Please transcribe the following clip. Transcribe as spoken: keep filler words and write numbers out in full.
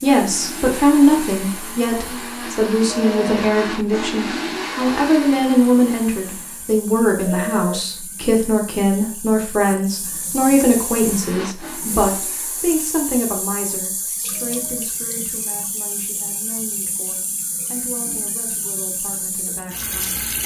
Yes, but found nothing, yet, said Lucian with an air of conviction, however the man and woman entered, they were in the house, kith nor kin, nor friends, nor even acquaintances, but, being something of a miser, straight and screwed to amass money she had no need for, and dwelt in a wretched little apartment in a back street.